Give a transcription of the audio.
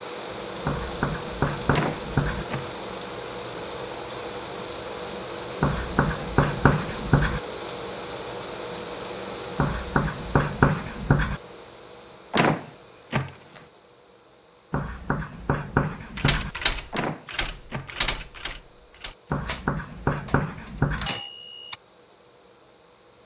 (no speech)